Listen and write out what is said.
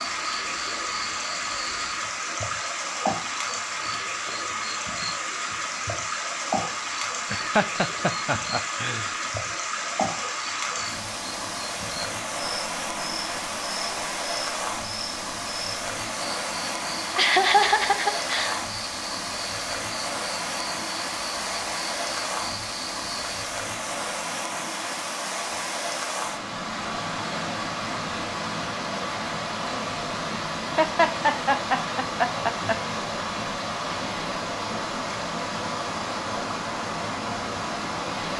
(no speech)